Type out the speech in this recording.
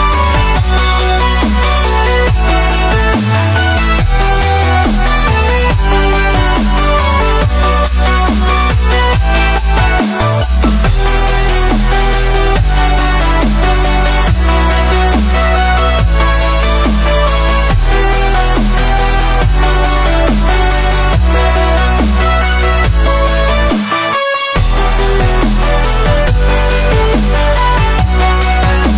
(no speech)